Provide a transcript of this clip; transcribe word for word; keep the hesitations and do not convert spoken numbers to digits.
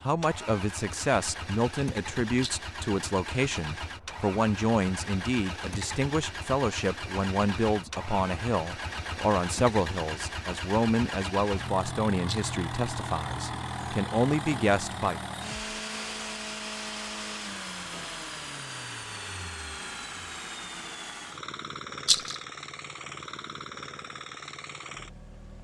How much of its success Milton attributes to its location, for one joins indeed a distinguished fellowship when one builds upon a hill, or on several hills, as Roman as well as Bostonian history testifies, can only be guessed by